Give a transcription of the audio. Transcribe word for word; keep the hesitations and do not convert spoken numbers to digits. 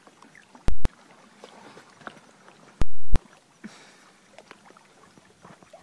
(no speech)